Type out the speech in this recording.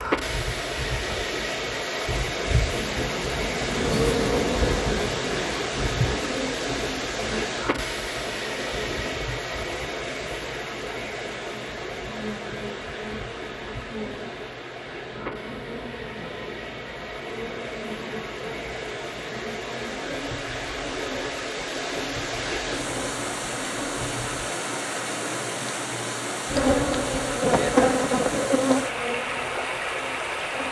(no speech)